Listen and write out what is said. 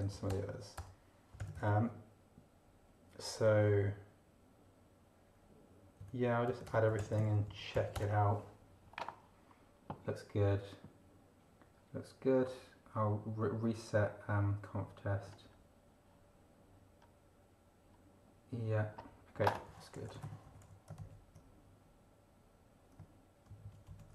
and some of the others. So yeah, I'll just add everything and check it out. Looks good. Looks good. I'll reset conf test. Yeah, okay, that's good.